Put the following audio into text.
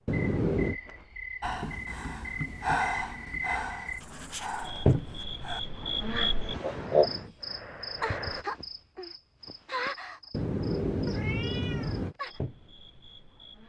(no speech)